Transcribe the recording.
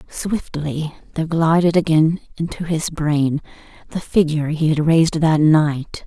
Swiftly there glided again into his brain the figure he had raised that night,